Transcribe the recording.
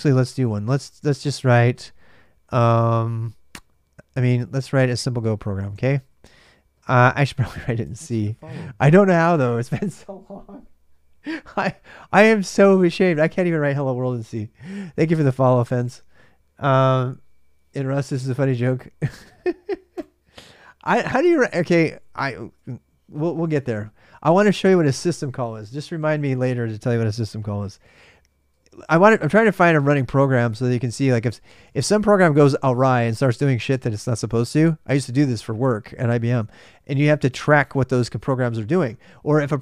Actually, let's do one. Let's just write, let's write a simple Go program, okay? I should probably write it in C. I don't know how, though. It's been so long. I am so ashamed. I can't even write hello world in C. Thank you for the follow, Fence. In Rust, this is a funny joke. How do you write? Okay, we'll get there. I want to show you what a system call is. Just remind me later to tell you what a system call is. I'm trying to find a running program so that you can see, like, if some program goes awry and starts doing shit that it's not supposed to. I used to do this for work at IBM, and you have to track what those programs are doing. Or if a